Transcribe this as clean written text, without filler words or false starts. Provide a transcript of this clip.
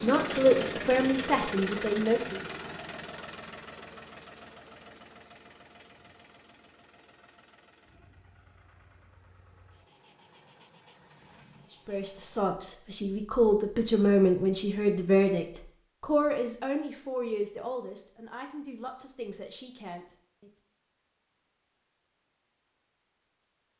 Not till it was firmly fastened did they notice. She burst into sobs as she recalled the bitter moment when she heard the verdict. Cora is only 4 years the oldest, and I can do lots of things that she can't.